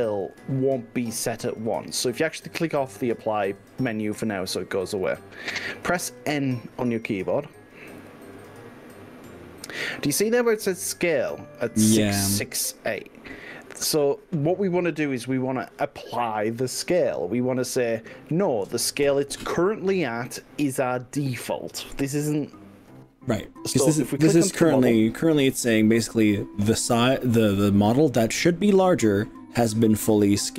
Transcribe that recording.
won't be set at once. So if you actually click off the apply menu for now so it goes away, press N on your keyboard. Do you see there where it says scale at 668? So what we want to do is we want to apply the scale. We want to say, no, the scale it's currently at is our default. This isn't right. So this is currently it's saying basically the model that should be larger has been fully scaled.